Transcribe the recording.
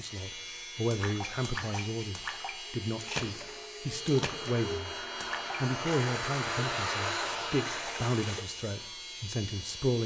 slot, or whether he was hampered by his orders, did not shoot. He stood waving, and before he had time to think himself, Dick bounded at his throat and sent him sprawling